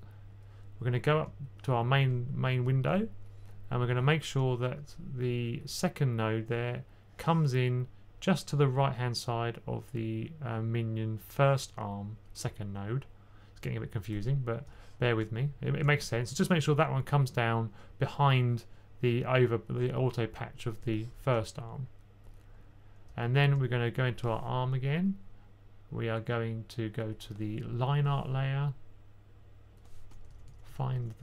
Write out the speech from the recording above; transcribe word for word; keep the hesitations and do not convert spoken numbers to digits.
we're going to go up to our main main window, and we're going to make sure that the second node there comes in just to the right hand side of the uh, minion first arm second node. It's getting a bit confusing, but bear with me, it, it makes sense. Just make sure that one comes down behind the over the auto patch of the first arm. And then we're going to go into our arm again. We are going to go to the line art layer, find